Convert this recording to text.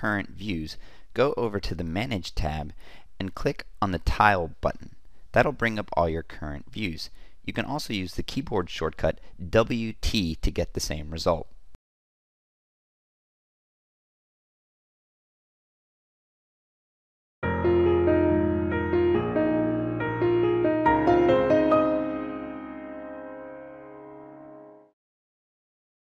current views, go over to the Manage tab and click on the Tile button. That'll bring up all your current views. You can also use the keyboard shortcut WT to get the same result.